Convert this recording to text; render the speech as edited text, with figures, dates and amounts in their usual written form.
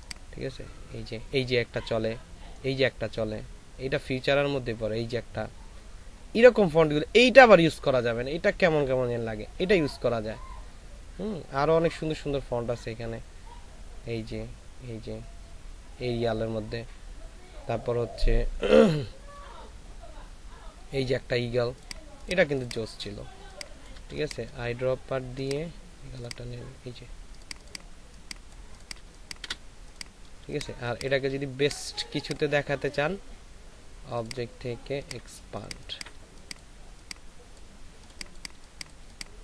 ঠিক আছে, এই যে একটা চলে, এই যে একটা চলে, এইটা ফিচারের মধ্যে পড়ে, এই যে একটা এরকম ফন্টগুলো, এইটা আবার ইউজ করা যাবে না, এটা কেমন কেমন লাগে, এটা ইউজ করা যায়। আরো অনেক সুন্দর সুন্দর ফন্ট আছে এখানে, এই যে এরিয়ালের মধ্যে, তারপর হচ্ছে এই যে একটা ইগল, এটা কিন্তু জোস ছিল। ঠিক আছে, আই ড্রপ পার্ট দিয়ে কালারটা নেব, এই যে ঠিক আছে। আর এটাকে যদি বেস্ট কিছুতে দেখাতে চান, অবজেক্ট থেকে এক্সপান্ড,